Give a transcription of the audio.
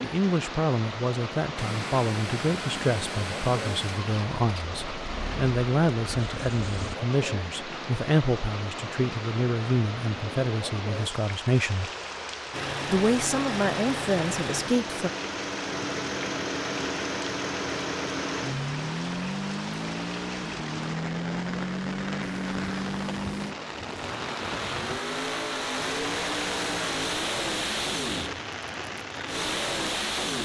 The English Parliament was at that time fallen into great distress by the progress of the Royal arms, and they gladly sent to Edinburgh commissioners with ample powers to treat of the nearer union and confederacy with the Scottish nation. The way some of my own friends have escaped from...